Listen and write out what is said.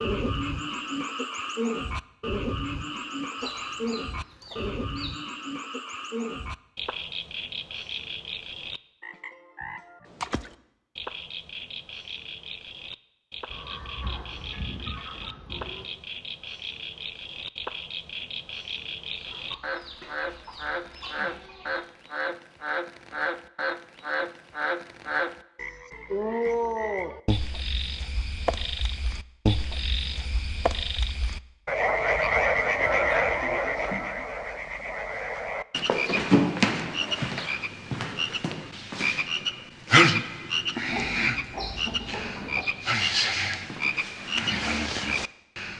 (no speech)